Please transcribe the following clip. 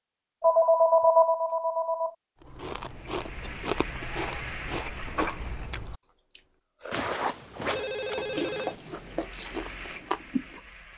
(no speech)